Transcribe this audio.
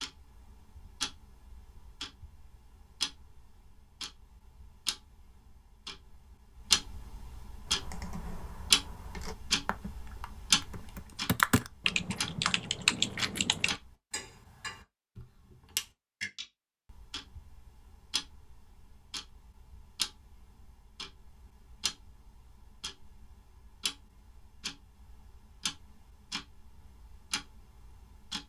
(no speech)